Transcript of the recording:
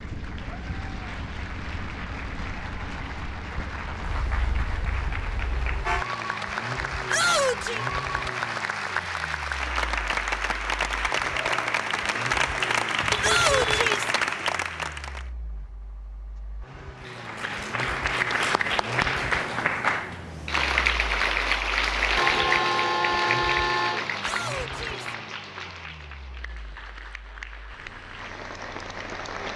(no speech)